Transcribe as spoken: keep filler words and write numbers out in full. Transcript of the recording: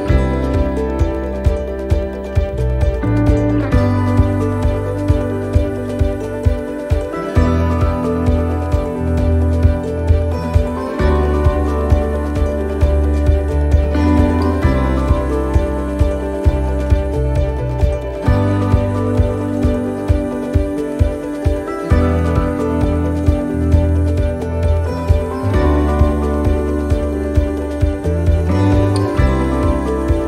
(no speech)